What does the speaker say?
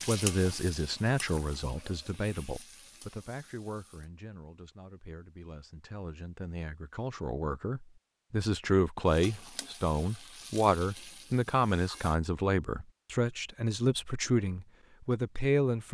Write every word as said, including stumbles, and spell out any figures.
Whether this is its natural result is debatable, but the factory worker in general does not appear to be less intelligent than the agricultural worker. This is true of clay, stone, water, and the commonest kinds of labor. Stretched and his lips protruding, with a pale and